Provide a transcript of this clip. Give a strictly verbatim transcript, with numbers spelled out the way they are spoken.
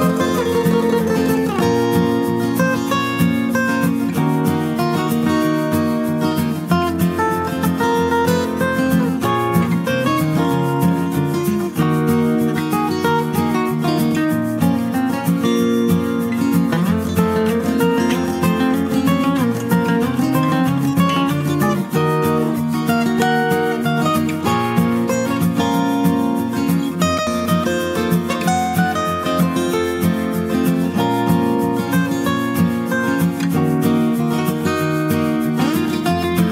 (no speech)